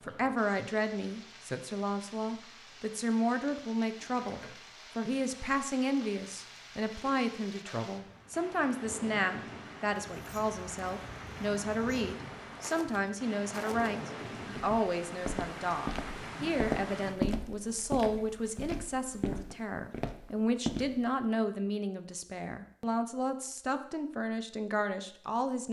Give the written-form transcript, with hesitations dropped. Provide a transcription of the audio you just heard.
"Forever I dread me," said Sir Launcelot, "but Sir Mordred will make trouble, for he is passing envious, and applieth him to trouble. Sometimes this Nap, that is what he calls himself, knows how to read. Sometimes he knows how to write. He always knows how to dog." Here, evidently, was a soul which was inaccessible to terror, and which did not know the meaning of despair. Launcelot stuffed and furnished and garnished all his